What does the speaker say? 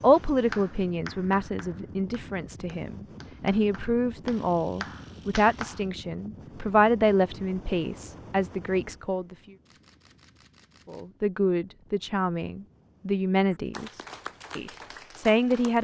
All political opinions were matters of indifference to him, and he approved them all, without distinction, provided they left him in peace, as the Greeks called the few, the good, the charming, the Eumenides, saying that he had